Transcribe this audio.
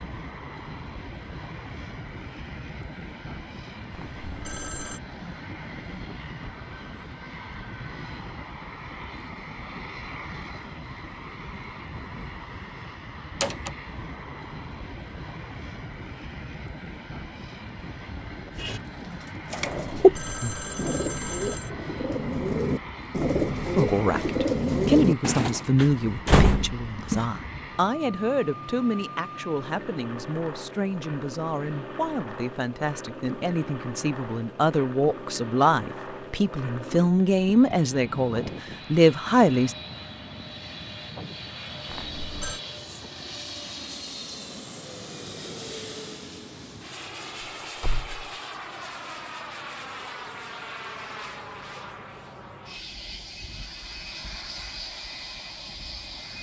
All right. Kennedy was not as familiar with the picture room as I had heard of too many actual happenings more strange and bizarre and wildly fantastic than anything conceivable in other walks of life. People in the film game, as they call it, live highly...